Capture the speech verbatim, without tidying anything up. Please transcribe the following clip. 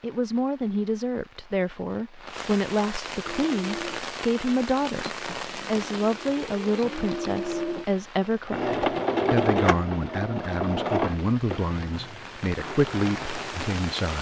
It was more than he deserved, therefore, when at last the queen gave him a daughter, as lovely a little princess as ever cried. Had they gone when Adam Adams opened one of the blinds, made a quick leap, and came inside.